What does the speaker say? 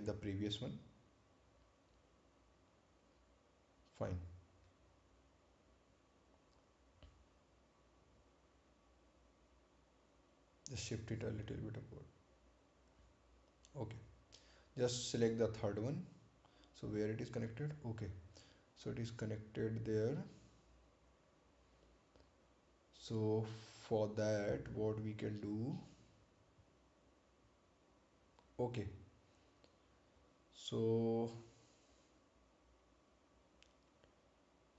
the previous one. Fine. Just shift it a little bit upward. Okay, just select the third one. So where it is connected? Okay, so it is connected there. So for that, what we can do, okay, so